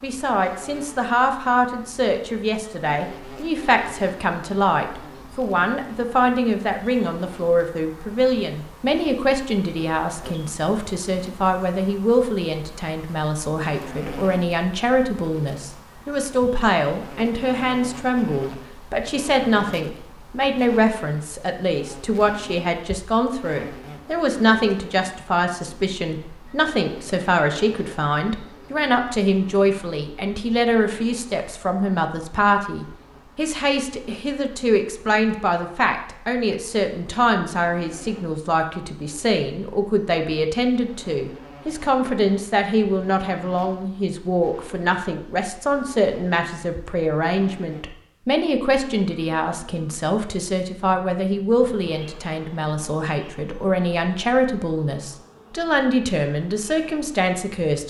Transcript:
Besides, since the half-hearted search of yesterday, new facts have come to light. For one, the finding of that ring on the floor of the pavilion. Many a question did he ask himself to certify whether he wilfully entertained malice or hatred, or any uncharitableness. He was still pale, and her hands trembled, but she said nothing, made no reference, at least, to what she had just gone through. There was nothing to justify suspicion, nothing, so far as she could find. She ran up to him joyfully, and he led her a few steps from her mother's party. His haste, hitherto explained by the fact only at certain times are his signals likely to be seen, or could they be attended to. His confidence that he will not have long his walk for nothing rests on certain matters of prearrangement. Many a question did he ask himself to certify whether he wilfully entertained malice or hatred, or any uncharitableness. Still undetermined, a circumstance occurs